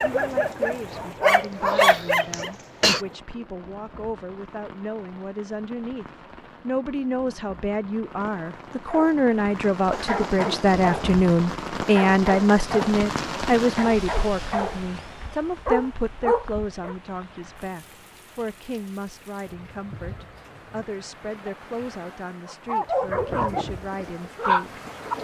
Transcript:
They are like graves with rotting bodies in them, which people walk over without knowing what is underneath. Nobody knows how bad you are. The coroner and I drove out to the bridge that afternoon, and I must admit, I was mighty poor company. Some of them put their clothes on the donkey's back, for a king must ride in comfort. Others spread their clothes out on the street, for a king should ride in state.